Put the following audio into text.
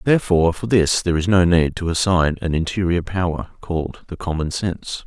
Therefore, for this there is no need to assign an interior power called the common sense.